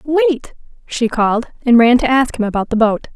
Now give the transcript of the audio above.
"Wait!" she called, and ran to ask him about the boat.